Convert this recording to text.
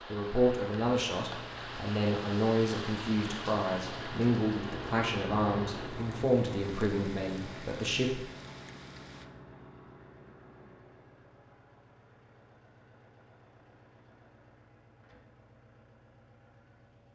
the report of another shot, and then a noise of confused cries, mingled with the clashing of arms, informed the imprisoned men that the ship